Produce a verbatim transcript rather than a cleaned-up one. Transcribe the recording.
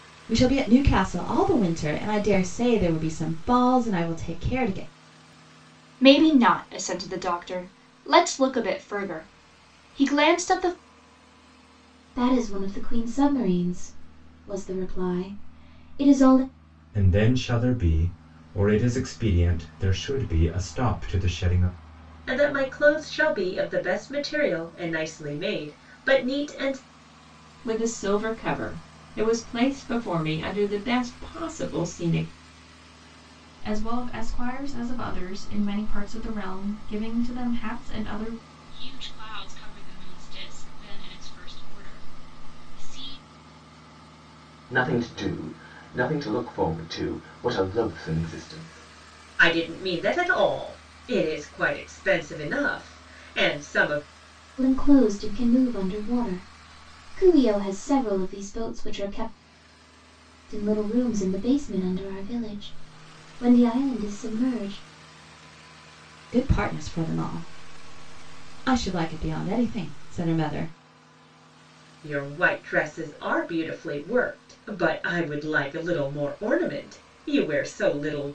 We shall be at Newcastle all the winter, and I dare say there will be some balls, and I will take care to get—" "Maybe not," assented the doctor. "Let's look a bit further." He glanced at the "That is one of the Queen's submarines," was the reply. "It is only—" "And then shall there be, or it is expedient there should be, a stop to the shedding of—" "And that my clothes shall be of the best material and nicely made, but neat and—" with a silver cover that was placed before me under the best possible scenic, as well of esquires as of others in many parts of the realm, giving to them hats and other huge clouds covered the moon's disk, then in its first order. See, nothing to do, nothing to look forward to. What a loathsome existence." "I didn't mean that at all. It is quite expensive enough, and some of—" "enclosed and can move under water. Coo ee oh has several of these boats which are kept in little rooms in the basement under our village. When the island is submerged—" "Good partners for them all. I should like it beyond anything," said her mother. "Your white dresses are beautifully worked, but I would like a little more ornament. You wear so little